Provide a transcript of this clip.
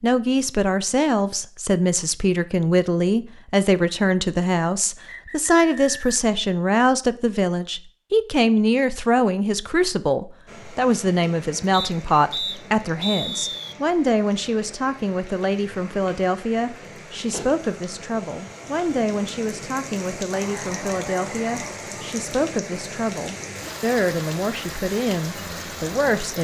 "No geese but ourselves," said Mrs. Peterkin wittily, as they returned to the house. The sight of this procession roused up the village. He came near throwing his crucible, that was the name of his melting pot, at their heads. One day when she was talking with the lady from Philadelphia, she spoke of this trouble. Third, and the more she put in, the worse